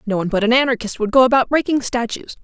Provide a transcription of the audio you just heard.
No one but an anarchist would go about breaking statues.